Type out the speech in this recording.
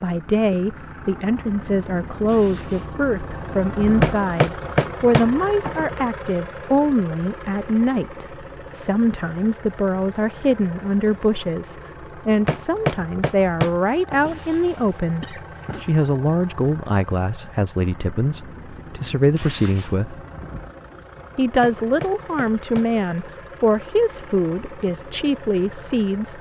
By day, the entrances are closed with earth from inside, for the mice are active only at night. Sometimes the burrows are hidden under bushes, and sometimes they are right out in the open. She has a large gold eyeglass, has Lady Tippins, to survey the proceedings with. He does little harm to man, for his food is chiefly seeds